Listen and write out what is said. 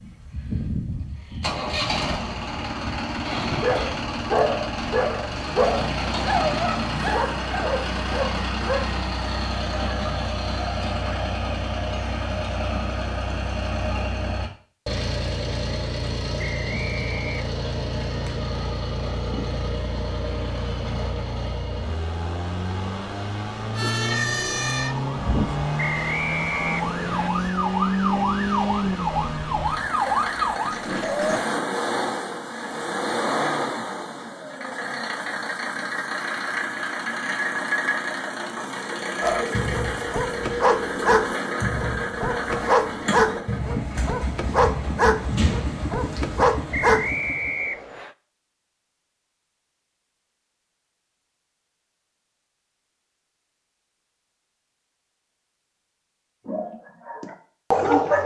(no speech)